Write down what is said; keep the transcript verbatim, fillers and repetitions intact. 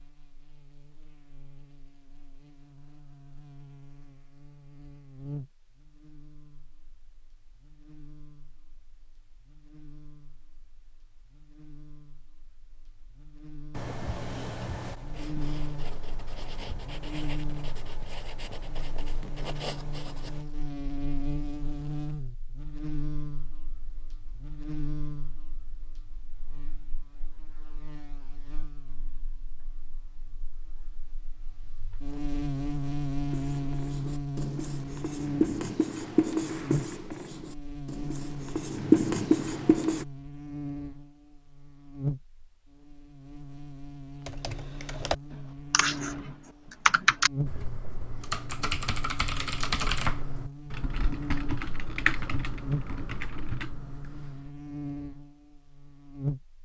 (no speech)